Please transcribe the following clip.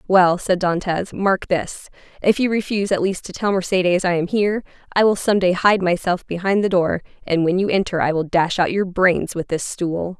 "Well," said Dantes, "mark this. If you refuse at least to tell Mercedes I am here, I will someday hide myself behind the door, and when you enter I will dash out your brains with this stool."